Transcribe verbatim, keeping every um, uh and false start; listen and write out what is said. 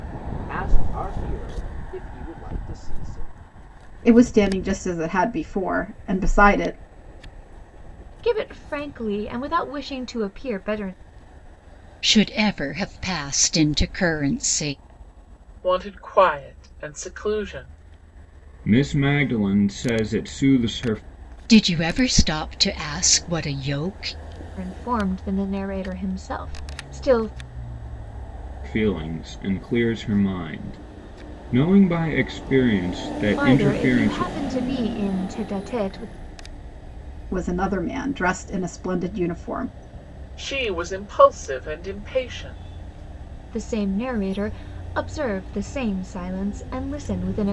Ask our hero if he would like to see some. It was standing just as it had before, and beside it. Give it frankly and without wishing to appear better. Should ever have passed into currency. Wanted quiet and seclusion. Miss Magdalene says it soothes her. Did you ever stop to ask what a yoke? Informed than the narrator himself. Still. Feelings and clears her mind. Knowing by experience that Either interference. If you happen to be in tete-a-tete with. Was another man dressed in a splendid uniform. She was impulsive and impatient. The same narrator observed the same silence and listened with an